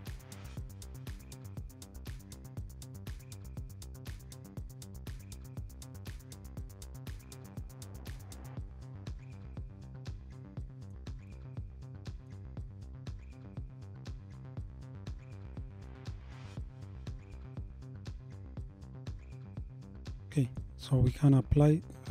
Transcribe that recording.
Okay, so we can apply